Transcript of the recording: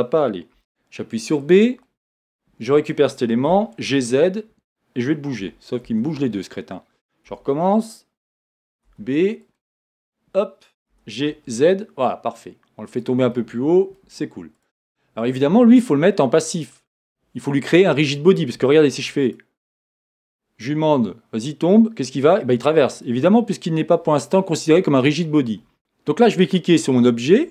va pas aller. J'appuie sur B, je récupère cet élément, GZ, et je vais le bouger. Sauf qu'il me bouge les deux, ce crétin. Je recommence. B, hop, GZ, voilà, parfait. On le fait tomber un peu plus haut, c'est cool. Alors évidemment, lui, il faut le mettre en passif. Il faut lui créer un rigid body, parce que regardez, si je fais... Je lui demande, vas-y, tombe, qu'est-ce qu'il va? Eh ben, il traverse. Évidemment, puisqu'il n'est pas pour l'instant considéré comme un rigid body. Donc là, je vais cliquer sur mon objet,